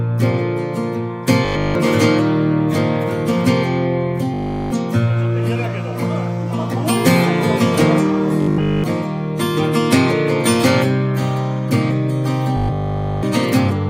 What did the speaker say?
(no speech)